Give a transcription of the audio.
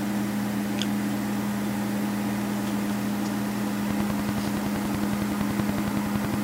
(no speech)